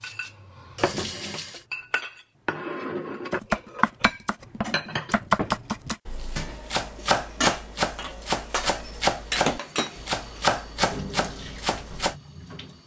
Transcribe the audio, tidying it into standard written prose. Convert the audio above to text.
(no speech)